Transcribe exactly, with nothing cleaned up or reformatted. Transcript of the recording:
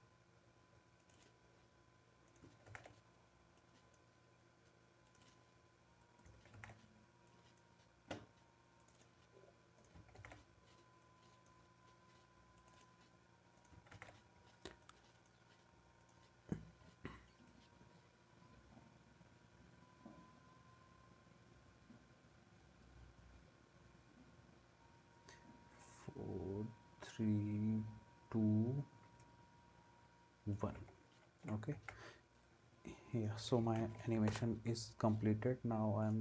three, two, one. Okay, yeah, so my animation is completed. Now I am